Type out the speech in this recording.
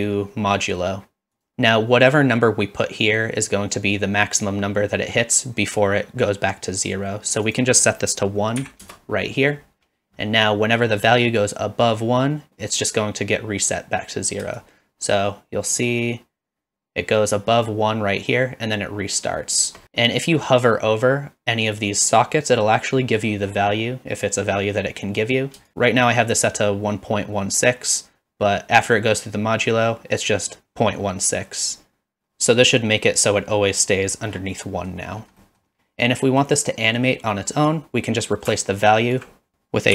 modulo. Now, whatever number we put here is going to be the maximum number that it hits before it goes back to 0. So we can just set this to 1 right here. And now whenever the value goes above 1, it's just going to get reset back to 0. So you'll see it goes above 1 right here, and then it restarts. And if you hover over any of these sockets, it'll actually give you the value, if it's a value that it can give you. Right now I have this set to 1.16, but after it goes through the modulo, it's just 0.16. So this should make it so it always stays underneath 1 now. And if we want this to animate on its own, we can just replace the value